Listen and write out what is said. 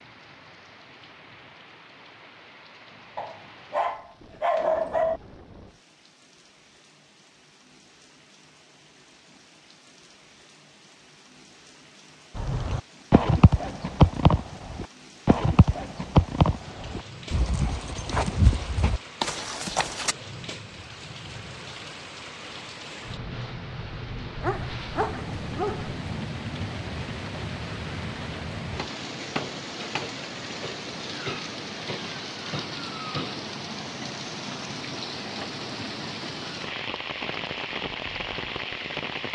(no speech)